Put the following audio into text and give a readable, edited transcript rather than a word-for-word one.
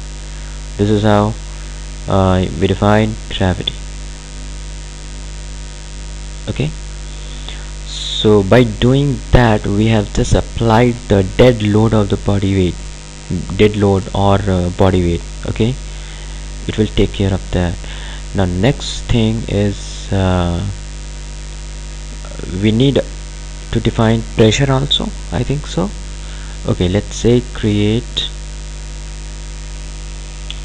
This is how we define gravity. Okay, so by doing that we have just applied the dead load of the body weight, body weight. Okay, it will take care of that. Now next thing is we need to define pressure also, I think so. Okay, let's say create